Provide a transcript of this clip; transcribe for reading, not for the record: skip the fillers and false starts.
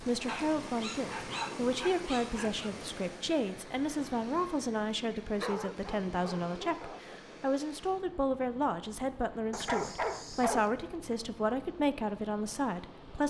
Mr. Harold Von Thune, in which he acquired possession of the scraped jades, and Mrs. Van Raffles and I shared the proceeds of the $10,000 check, I was installed at Boulevard Lodge as head butler and steward, my salary to consist of what I could make out of it on the side, plus